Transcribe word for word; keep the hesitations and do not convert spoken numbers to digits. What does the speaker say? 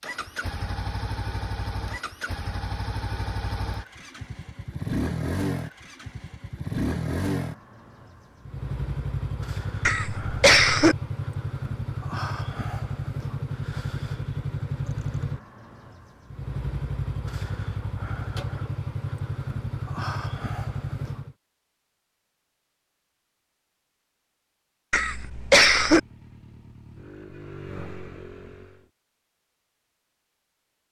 (no speech)